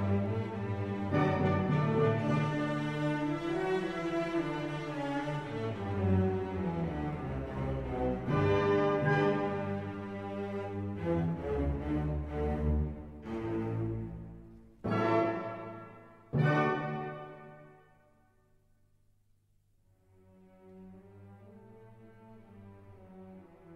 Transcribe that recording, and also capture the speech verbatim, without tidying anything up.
(no speech)